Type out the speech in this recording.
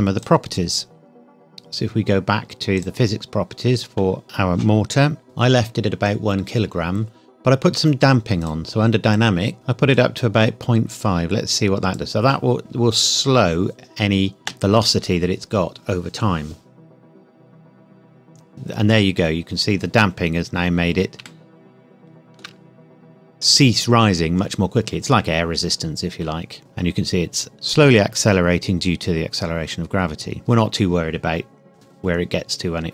some of the properties. So if we go back to the physics properties for our mortar, I left it at about 1 kilogram, but I put some damping on. So under dynamic, I put it up to about 0.5. Let's see what that does. So that will slow any velocity that it's got over time. And there you go. You can see the damping has now made it cease rising much more quickly. It's like air resistance, if you like. And you can see it's slowly accelerating due to the acceleration of gravity. We're not too worried about where it gets to when